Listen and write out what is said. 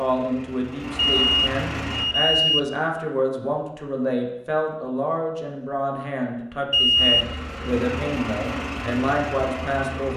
into a deep sleep, and, as he was afterwards wont to relate, felt a large and broad hand touch his head with a pain bell, and likewise passed over